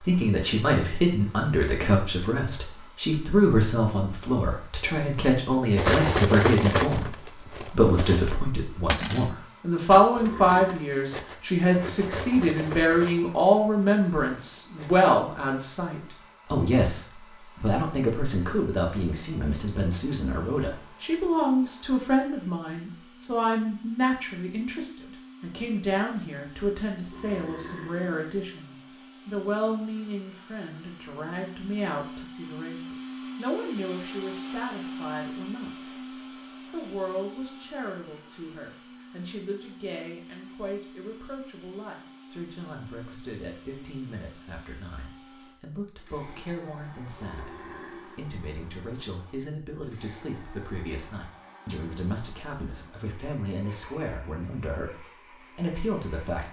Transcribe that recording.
Thinking that she might have hidden under the couch of rest, she threw herself on the floor to try and catch only a glance of her hidden form, but was disappointed once more. In the following 5 years she had succeeded in burying all remembrance well out of sight. Oh yes, but I don't think a person could without being seen by Mrs. Bensusan or Rhoda. She belongs to a friend of mine, so I'm naturally interested. I came down here to attend a sale of some rare editions, and a well-meaning friend dragged me out to see the races. No one knew if she was satisfied or not. The world was charitable to her, and she lived a gay and quite irreproachable life. Sir John breakfasted at 15 minutes after 9, and looked both careworn and sad, intimating to Rachel his inability to sleep the previous night. During the domestic happiness of a family in the square were known to her, and appealed to the fact